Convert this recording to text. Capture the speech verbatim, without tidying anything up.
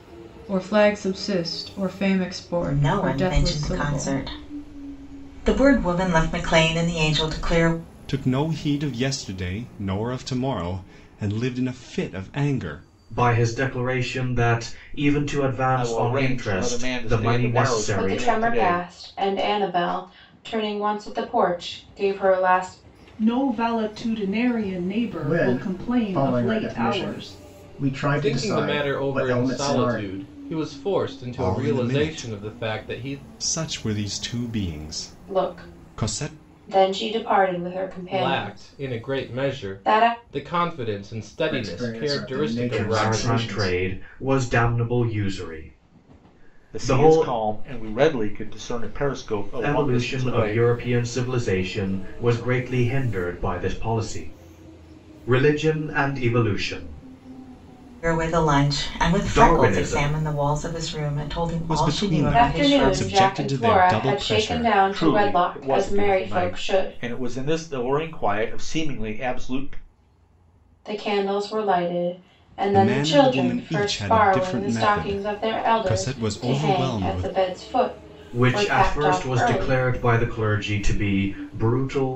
Or flag subsist, or fame export, no or one mentioned the concert. The word woman left McLean and the angel to clear. Took no heed of yesterday, nor of tomorrow, and lived in a fit of anger. By his declaration that, even to advance on interest, the money necessary. But the tremor passed, and Annabelle, turning once at the porch, gave her a last. No valetudinarian neighbor when, will complain of late hours. We tried to decide the matter over in solitude. He was forced into a realization of the fact that he... Such were these two beings. Look. Cosette. Then she departed with her companion. Lacked, in a great measure, that the confidence and steadiness characteristic of maritime trade was damnable usury. The sea the whole is calm, and we readily could discern a periscope of evolution of European civilization was greatly hindered by this policy. Religion and evolution. Away the lunch, and with Freckles examined the walls of his room and told him all she knew about his friends. Jack and Flora had shaken down to wedlock, as married folk should. And it was in this alluring quiet of seemingly absolute... The candles were lighted, and then the children first borrowing the stockings of their elders to hang at the bed's foot, which at first was declared by the clergy to be brutal